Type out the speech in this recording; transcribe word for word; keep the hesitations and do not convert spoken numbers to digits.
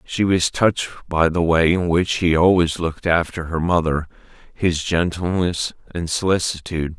She was touched by the way in which he always looked after her mother, his gentleness and solicitude.